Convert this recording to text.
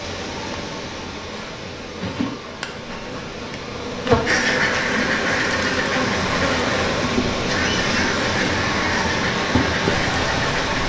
(no speech)